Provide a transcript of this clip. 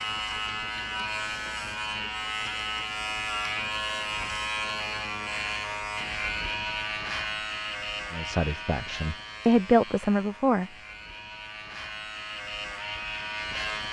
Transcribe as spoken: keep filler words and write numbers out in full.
No satisfaction. They had built the summer before.